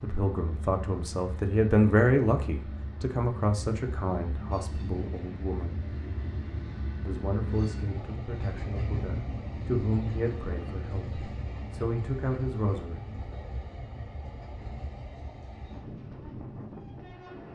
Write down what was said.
The pilgrim thought to himself that he had been very lucky to come across such a kind, hospitable old woman. His wonderful escape to the protection of Buddha, to whom he had prayed for help, so he took out his rosary